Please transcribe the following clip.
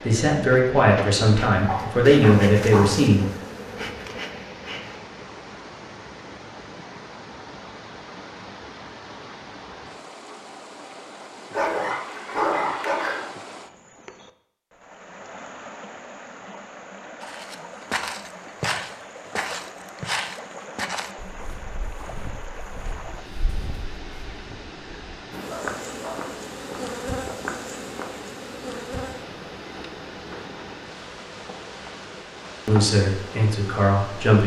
They sat very quiet for some time, for they knew that if they were seen, Loser, answered Carl, jumping.